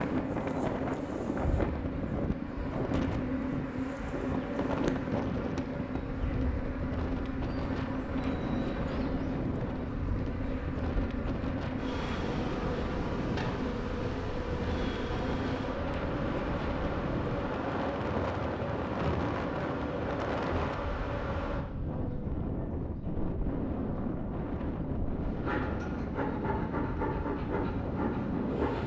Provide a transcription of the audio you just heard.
(no speech)